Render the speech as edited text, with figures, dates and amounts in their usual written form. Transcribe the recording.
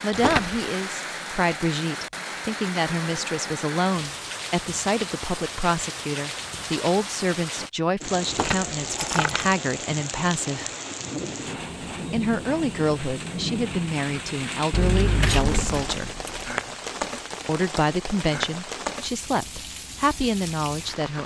"Madame, he is," cried Brigitte, thinking that her mistress was alone. At the sight of the public prosecutor, the old servant's joy-flushed countenance became haggard and impassive. In her early girlhood, she had been married to an elderly and jealous soldier. Ordered by the convention, she slept, happy in the knowledge that her